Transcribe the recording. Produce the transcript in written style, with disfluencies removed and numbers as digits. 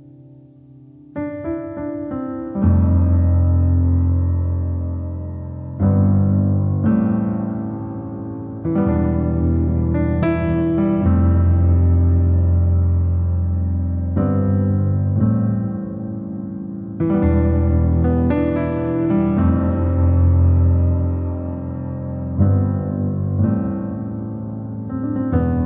(no speech)